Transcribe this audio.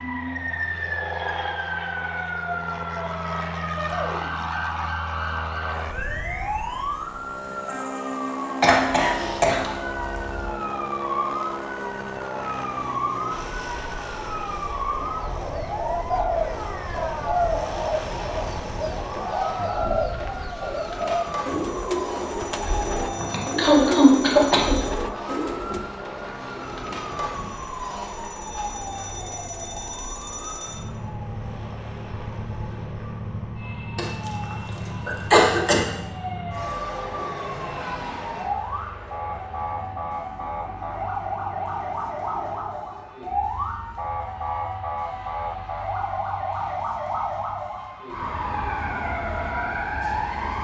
(no speech)